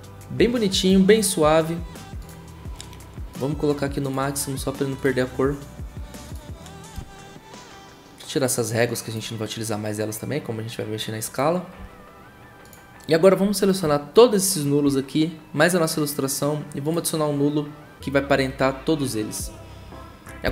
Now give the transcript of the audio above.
Bem bonitinho, bem suave. Vamos colocar aqui no máximo só para não perder a cor. Tirar essas réguas que a gente não vai utilizar mais elas também, como a gente vai mexer na escala. E agora vamos selecionar todos esses nulos aqui, mais a nossa ilustração, e vamos adicionar um nulo que vai parentar todos eles.